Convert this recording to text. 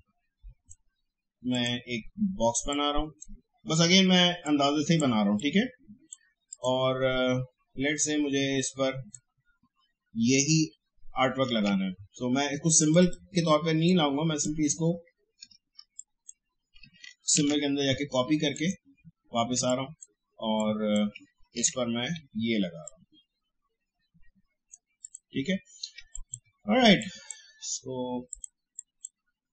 मैं एक बॉक्स बना रहा हूँ, बस अगेन मैं अंदाजे से ही बना रहा हूँ, ठीक है। और लेट्स से मुझे इस पर यही आर्ट वर्क लगाना है, तो मैं इसको सिंबल के तौर पे नहीं लाऊंगा, मैं सिंपली इसको सिंबल के अंदर जाके कॉपी करके वापस आ रहा हूँ और इस पर मैं ये लगा रहा हूँ, ठीक है। ऑलराइट, सो